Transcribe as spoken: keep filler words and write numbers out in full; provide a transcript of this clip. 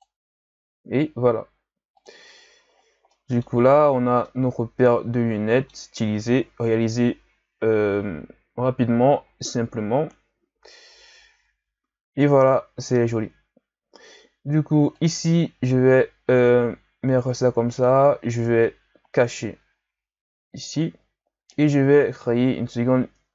Et voilà. Du coup là, on a nos repères de lunettes stylisés, réalisés euh, rapidement, simplement. Et voilà, c'est joli. Du coup, ici, je vais euh, mettre ça comme ça. Je vais cacher ici. Et je vais créer une seconde